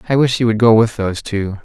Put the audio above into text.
I wish you would go with those two.